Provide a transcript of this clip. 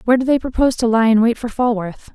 Where do they propose to lie in wait for Falworth?